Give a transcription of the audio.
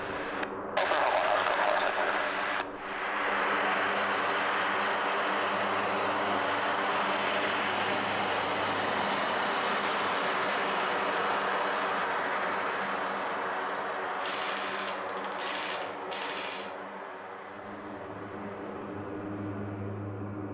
(no speech)